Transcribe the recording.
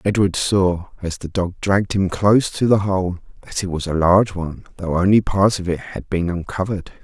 Edward saw, as the dog dragged him close to the hole, that it was a large one, though only part of it had been uncovered.